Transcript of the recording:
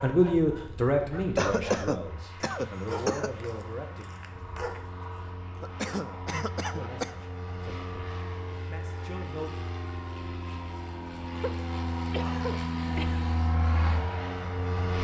And will you direct me to Russian roads? A reward of your directing. Your message, said the king. Messenger no.